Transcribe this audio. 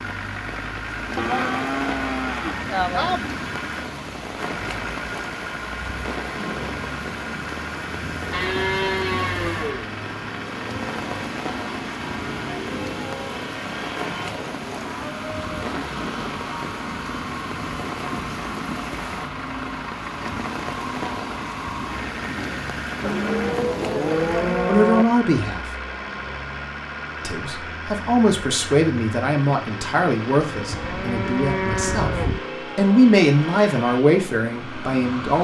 Tamam. On our behalf. Tibbs have almost persuaded me that I am not entirely worthless in a duet myself, and we may enliven our wayfaring by indulging